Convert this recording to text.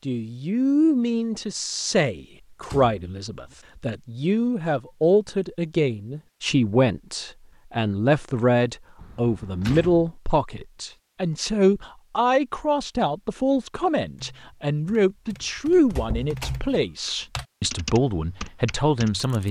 "Do you mean to say," cried Elizabeth, "that you have altered again?" She went and left the red over the middle pocket. "And so I crossed out the false comment and wrote the true one in its place." Mr. Baldwin had told him some of